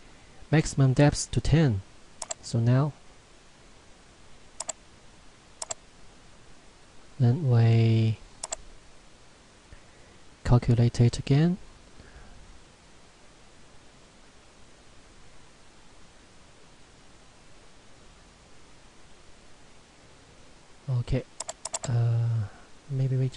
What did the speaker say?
maximum depth to 10. So now then we calculate it again. Okay, maybe we